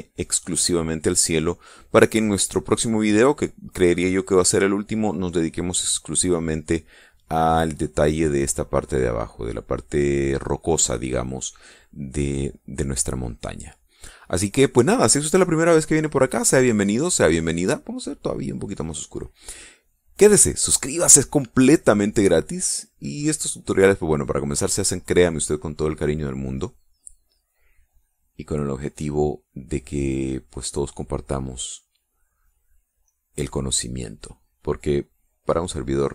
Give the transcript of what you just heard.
exclusivamente al cielo, para que en nuestro próximo video, que creería yo que va a ser el último, nos dediquemos exclusivamente al detalle de esta parte de abajo, de la parte rocosa, digamos, de nuestra montaña. Así que, pues nada, si es usted la primera vez que viene por acá, sea bienvenido, sea bienvenida. Vamos a ver todavía un poquito más oscuro. Quédese, suscríbase, es completamente gratis. Y estos tutoriales, pues bueno, para comenzar se hacen, créame usted, con todo el cariño del mundo. Y con el objetivo de que, pues, todos compartamos el conocimiento. Porque para un servidor